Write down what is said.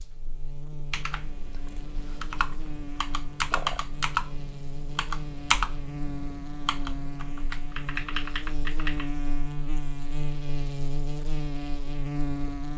(no speech)